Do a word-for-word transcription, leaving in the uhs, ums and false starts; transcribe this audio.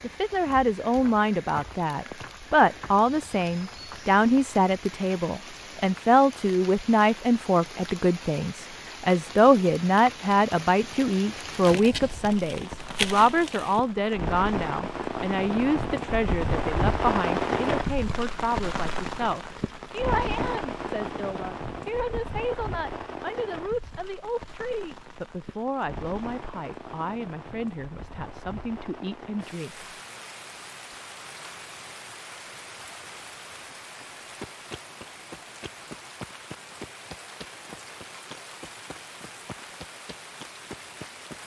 The fiddler had his own mind about that, but all the same, down he sat at the table, and fell to with knife and fork at the good things, as though he had not had a bite to eat for a week of Sundays. The robbers are all dead and gone now, and I used the treasure that they left behind to entertain poor travelers like yourself. Here I am, says Ilda, here in this hazelnut, under the roots of the oak tree. But before I blow my pipe, I and my friend here must have something to eat and drink.